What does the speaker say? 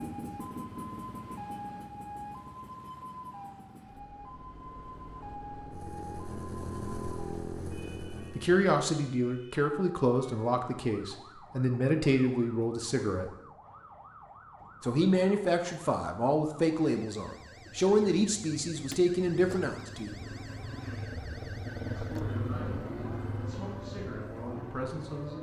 The curiosity dealer carefully closed and locked the case, and then meditatively rolled a cigarette. So he manufactured 5, all with fake labels on, showing that each species was taken in different altitudes. Smoke a cigarette while in the presence of